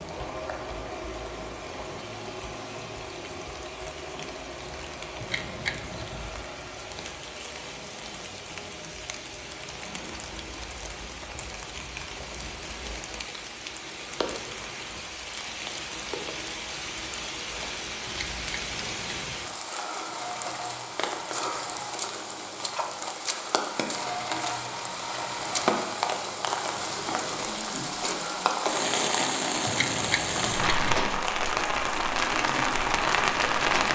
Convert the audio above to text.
(no speech)